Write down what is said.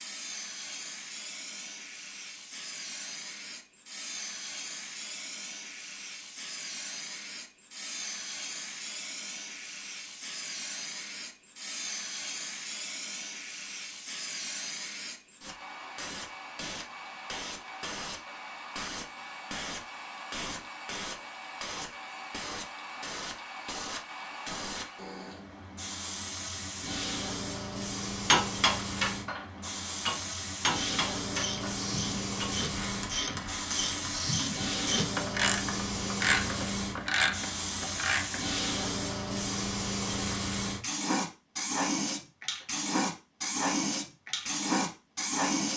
(no speech)